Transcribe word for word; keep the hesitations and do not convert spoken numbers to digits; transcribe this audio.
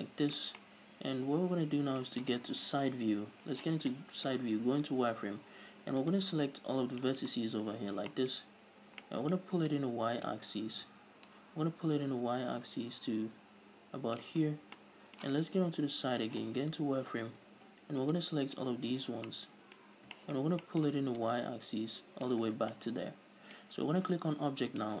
like this. And what we're going to do now is to get to side view. Let's get into side view, go into wireframe, and we're going to select all of the vertices over here like this. And we're going to pull it in the y-axis. We're going to pull it in the y-axis to about here. And let's get onto the side again, get into wireframe, and we're going to select all of these ones. And we're going to pull it in the y-axis all the way back to there. So we're going to click on object now,